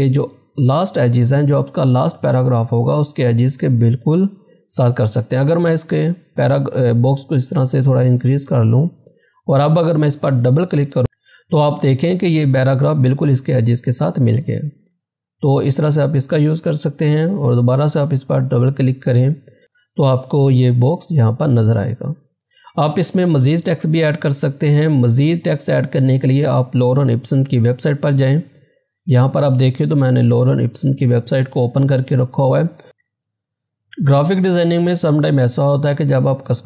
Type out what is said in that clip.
ये जो last edges हैं, जो आपका लास्ट पैराग्राफ होगा उसके एजेस के बिल्कुल साथ कर सकते हैं। अगर मैं इसके बॉक्स को इस तरह से थोड़ा इंक्रीज़ कर लूँ और अब अगर मैं इस पर डबल क्लिक करूँ तो आप देखें कि ये पैराग्राफ बिल्कुल इसके एजेस के साथ मिल गए। तो इस तरह से आप इसका यूज़ कर सकते हैं और दोबारा से आप इस पर डबल क्लिक करें तो आपको ये बॉक्स यहाँ पर नज़र आएगा। आप इसमें मज़ीद टेक्स्ट भी ऐड कर सकते हैं। मज़ीद टेक्स्ट ऐड करने के लिए आप लॉरेन इप्सन की वेबसाइट पर जाएं। यहाँ पर आप देखें तो मैंने लॉरेन इप्सन की वेबसाइट को ओपन करके रखा हुआ है। ग्राफिक डिज़ाइनिंग में समटाइम ऐसा होता है कि जब आप